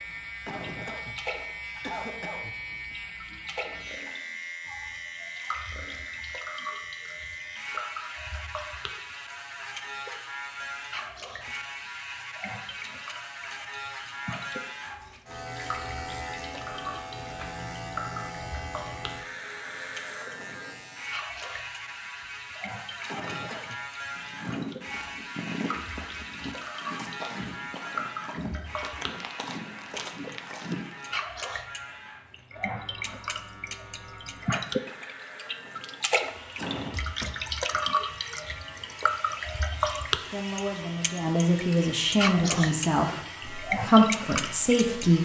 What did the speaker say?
Then lowered them again, as if he was ashamed of himself. Comfort, safety,